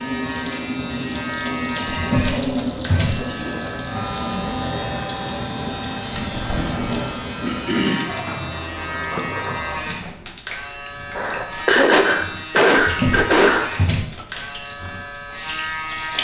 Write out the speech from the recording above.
(no speech)